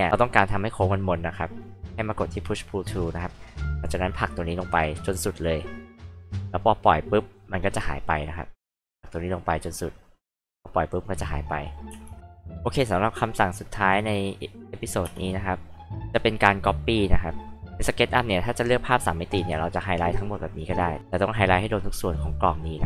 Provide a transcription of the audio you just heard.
เราต้องการทำให้โค้งมันหมดนะครับให้มากดที่ push pull to นะครับหลังจากนั้นผลักตัวนี้ลงไปจนสุดเลยแล้วพอปล่อยปุ๊บมันก็จะหายไปนะครับผลักตัวนี้ลงไปจนสุดพอปล่อยปุ๊บมันจะหายไปโอเคสำหรับคำสั่งสุดท้ายในเอพิโซดนี้นะครับจะเป็นการ copy นะครับใน SketchUp เนี่ยถ้าจะเลือกภาพ3มิติเนี่ยเราจะไฮไลท์ทั้งหมดแบบนี้ก็ได้แต่ต้องไฮไลท์ให้โดนทุกส่วนของกล่องนี้